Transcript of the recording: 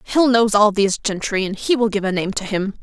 He'll knows all these gentry, and he will give a name to him.